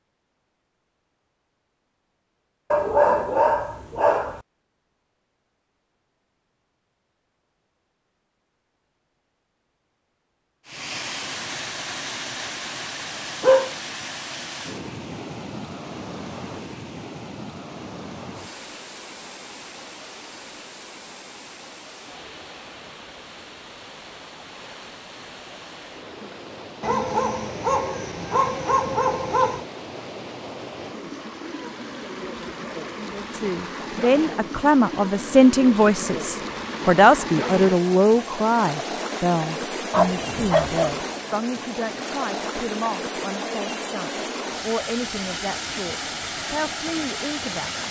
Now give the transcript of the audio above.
Then a clamour of assenting voices. Twardowski uttered a low cry, fell, and was soon dead. As long as you don't try to put him off on a false scent, or anything of that sort, they'll flee into that.